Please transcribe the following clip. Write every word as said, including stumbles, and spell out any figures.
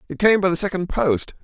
It came by the second post.